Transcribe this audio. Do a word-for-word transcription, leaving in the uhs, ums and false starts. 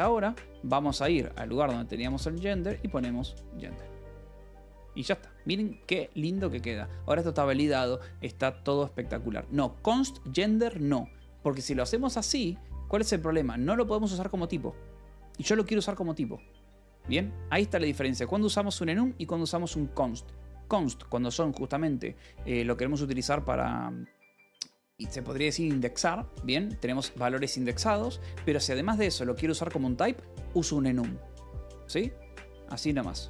Ahora vamos a ir al lugar donde teníamos el gender y ponemos gender. Y ya está. Miren qué lindo que queda. Ahora esto está validado, está todo espectacular. No, const gender no. Porque si lo hacemos así, ¿cuál es el problema? No lo podemos usar como tipo. Y yo lo quiero usar como tipo. Bien, ahí está la diferencia. Cuando usamos un enum y cuando usamos un const. Const, cuando son justamente eh, lo queremos utilizar para... y se podría decir indexar, bien, tenemos valores indexados, pero si además de eso lo quiero usar como un type, uso un enum. ¿Sí? Así nomás.